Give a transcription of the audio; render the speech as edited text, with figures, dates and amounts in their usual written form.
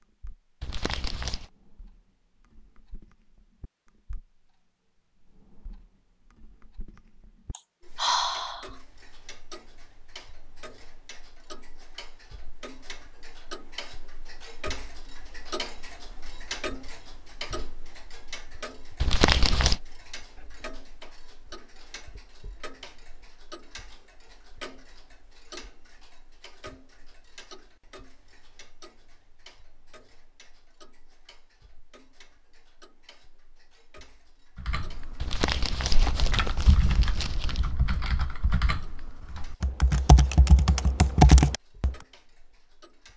(no speech)